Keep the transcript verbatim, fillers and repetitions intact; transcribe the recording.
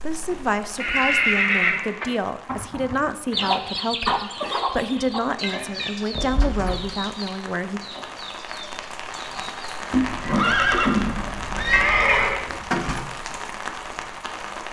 This advice surprised the young man a good deal, as he did not see how it could help him, but he did not answer and went down the road without knowing where he